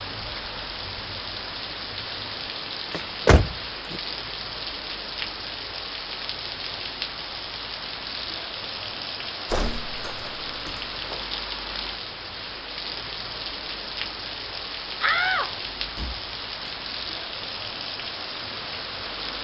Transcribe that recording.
(no speech)